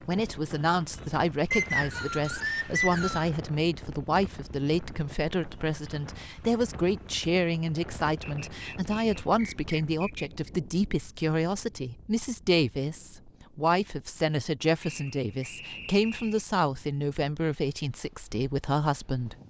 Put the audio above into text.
When it was announced that I recognized the dress as one that I had made for the wife of the late Confederate President, there was great cheering and excitement, and I at once became the object of the deepest curiosity. Mrs. Davis, wife of Senator Jefferson Davis, came from the South in November of 1860 with her husband.